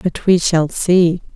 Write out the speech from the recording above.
but we shall see.